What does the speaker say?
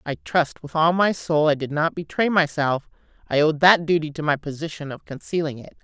I trust with all my soul I did not betray myself. I owed that duty to my position of concealing it.